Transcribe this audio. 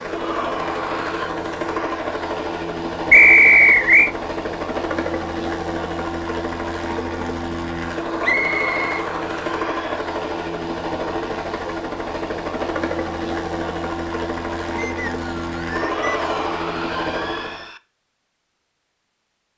(no speech)